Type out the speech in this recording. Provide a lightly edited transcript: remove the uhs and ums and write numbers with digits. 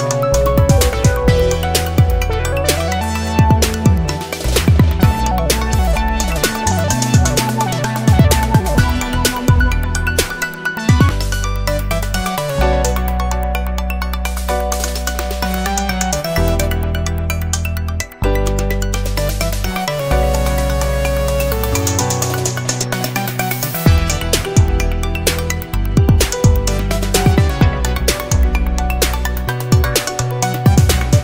(no speech)